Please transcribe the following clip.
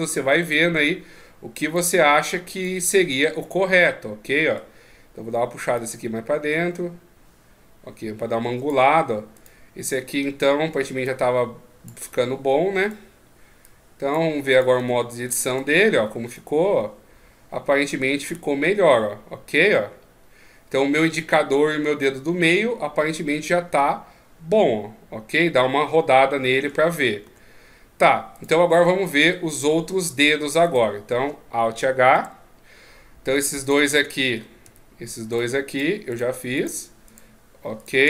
Você vai vendo aí o que você acha que seria o correto, ok? Ó. Então vou dar uma puxada esse aqui mais para dentro, ok? Para dar uma angulada, ó. Esse aqui então, aparentemente já estava ficando bom, né? Então vamos ver agora o modo de edição dele, ó, como ficou, ó. Aparentemente ficou melhor, ó, ok? Ó. Então o meu indicador e o meu dedo do meio aparentemente já está bom, ó, ok? Dá uma rodada nele para ver. Tá, então agora vamos ver os outros dedos agora. Então Alt H. Então esses dois aqui eu já fiz, ok?